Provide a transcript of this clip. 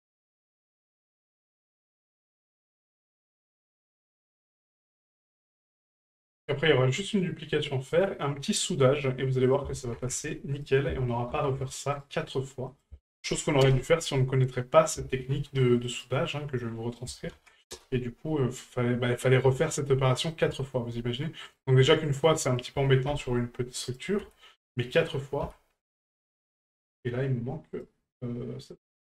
Après, il y aura juste une duplication à faire, un petit soudage, et vous allez voir que ça va passer nickel, et on n'aura pas à refaire ça 4 fois. Chose qu'on aurait dû faire si on ne connaîtrait pas cette technique de soudage, hein, que je vais vous retranscrire. Et du coup, il fallait refaire cette opération 4 fois, vous imaginez. Donc déjà qu'une fois, c'est un petit peu embêtant sur une petite structure, mais 4 fois. Et là, il me manque...